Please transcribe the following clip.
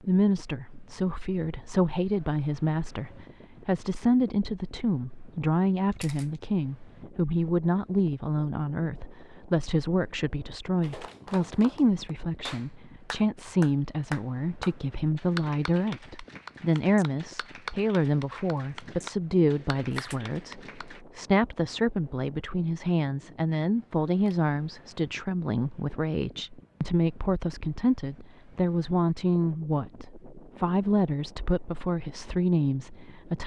The minister, so feared, so hated by his master, has descended into the tomb, drawing after him the king, whom he would not leave alone on earth, lest his work should be destroyed. Whilst making this reflection, chance seemed, as it were, to give him the lie direct. Then Aramis, paler than before, but subdued by these words, snapped the serpent blade between his hands, and then, folding his arms, stood trembling with rage. To make Porthos contented, there was wanting, what? 5 letters to put before his 3 names,